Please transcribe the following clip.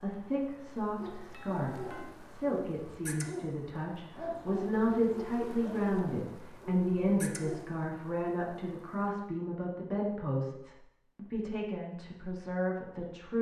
A thick, soft scarf, silk it seems to the touch, was knotted tightly round it, and the end of the scarf ran up to the crossbeam above the bedposts. Be taken to preserve the true